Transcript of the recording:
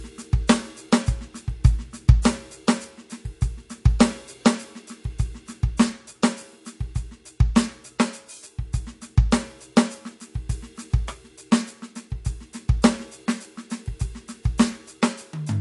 (no speech)